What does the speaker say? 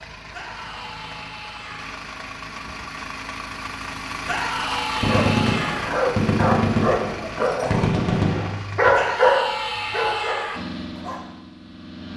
(no speech)